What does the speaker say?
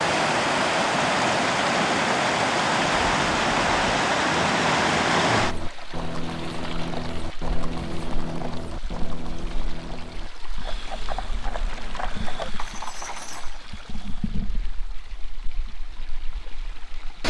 (no speech)